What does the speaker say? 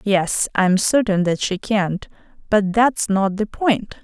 Yes, I'm certain that she can't, but that's not the point.